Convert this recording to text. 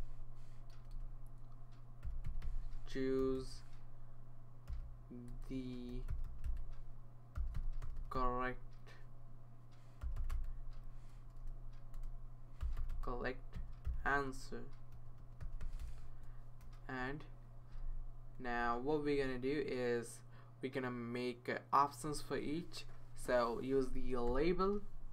choose the correct answer. And now what we're gonna do is we're gonna make options for each. So use the label